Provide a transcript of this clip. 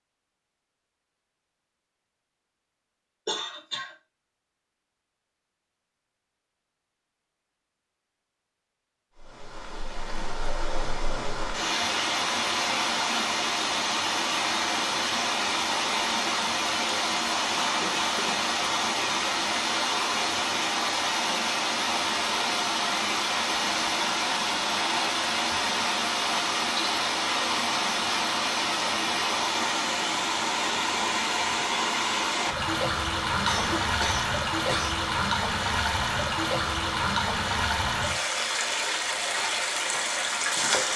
(no speech)